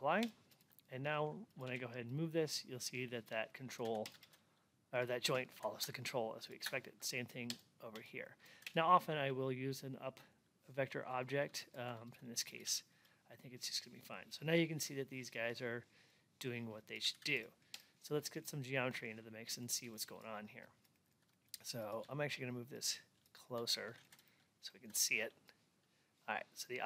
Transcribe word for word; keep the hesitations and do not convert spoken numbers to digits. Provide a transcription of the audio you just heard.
apply. And now when I go ahead and move this, you'll see that that control or that joint follows the control as we expected. Same thing over here. Now often I will use an up vector object. Um, in this case, I think it's just going to be fine. So now you can see that these guys are doing what they should do. So let's get some geometry into the mix and see what's going on here. So I'm actually going to move this closer so we can see it. All right, so the